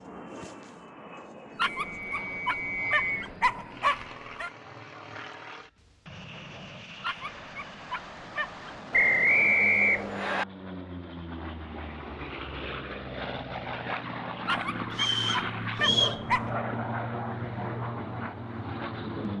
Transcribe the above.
(no speech)